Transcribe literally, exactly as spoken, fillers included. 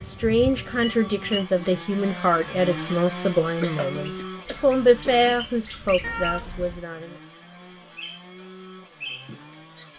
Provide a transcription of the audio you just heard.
Strange contradictions of the human heart at its most sublime moments. Combeferre, who spoke thus, was not in